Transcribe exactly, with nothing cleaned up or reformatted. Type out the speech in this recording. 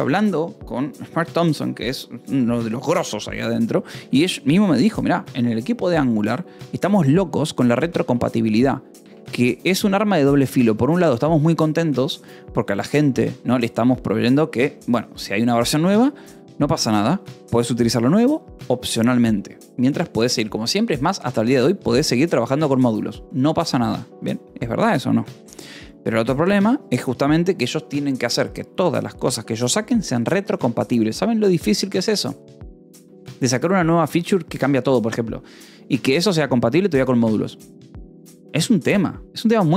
hablando con Mark Thompson, que es uno de los grosos ahí adentro, y él mismo me dijo, mirá, en el equipo de Angular estamos locos con la retrocompatibilidad, que es un arma de doble filo. Por un lado estamos muy contentos porque a la gente, ¿no?, le estamos proveyendo que, bueno, si hay una versión nueva, no pasa nada, puedes utilizar lo nuevo opcionalmente. Mientras puedes seguir como siempre, es más, hasta el día de hoy podés seguir trabajando con módulos. No pasa nada. Bien, ¿es verdad eso o no? Pero el otro problema es justamente que ellos tienen que hacer que todas las cosas que ellos saquen sean retrocompatibles. ¿Saben lo difícil que es eso? De sacar una nueva feature que cambia todo, por ejemplo, y que eso sea compatible todavía con módulos. Es un tema, es un tema muy